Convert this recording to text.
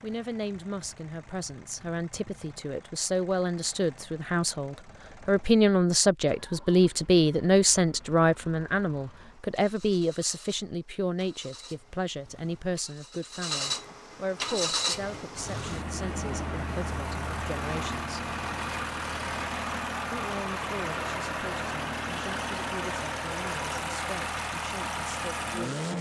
We never named Musk in her presence. Her antipathy to it was so well understood through the household. Her opinion on the subject was believed to be that no scent derived from an animal could ever be of a sufficiently pure nature to give pleasure to any person of good family, where of course the delicate perception of the senses had been cultivated for generations. I think lay on the floor that she supported her, and gently with her hands and strength and shape and stiff.